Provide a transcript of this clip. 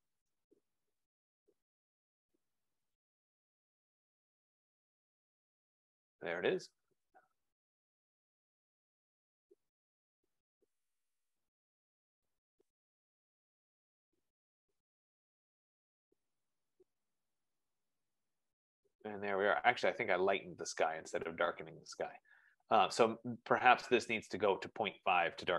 There it is. And there we are. Actually, I think I lightened the sky instead of darkening the sky. So perhaps this needs to go to 0.5 to darken.